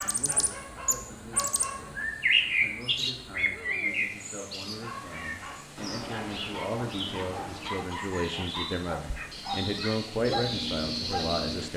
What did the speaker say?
All the details of his children's relations with their mother, and had grown quite reconciled to her lot as a stepmother.